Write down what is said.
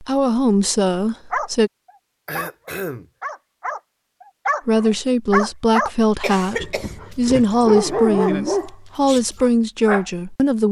Our home, sir, said rather shapeless black felt hat, is in Holly Springs, Georgia, one of the